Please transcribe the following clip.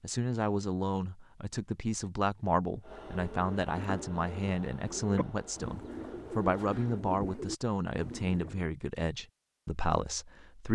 As soon as I was alone, I took the piece of black marble, and I found that I had to my hand an excellent whetstone, for by rubbing the bar with the stone I obtained a very good edge. The palace.